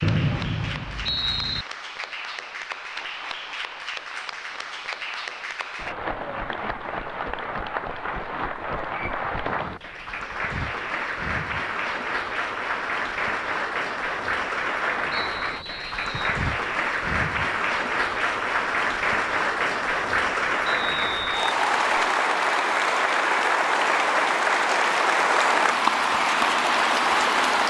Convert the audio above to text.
(no speech)